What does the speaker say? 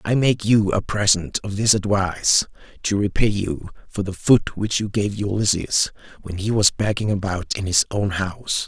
I make you a present of this advice, to repay you for the food which you gave Ulysses when he was begging about in his own house.